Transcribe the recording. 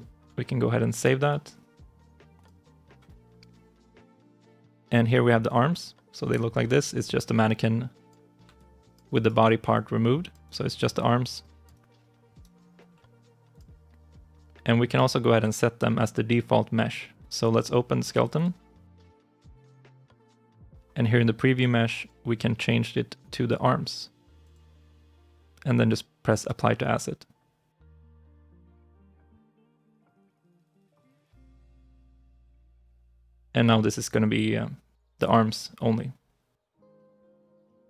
We can go ahead and save that. And here we have the arms. So they look like this. It's just a mannequin with the body part removed. So it's just the arms. And we can also go ahead and set them as the default mesh. So let's open the skeleton. And here in the preview mesh, we can change it to the arms. And then just press apply to asset. And now this is going to be the arms only.